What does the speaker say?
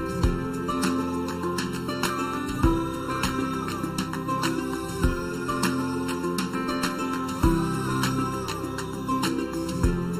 (no speech)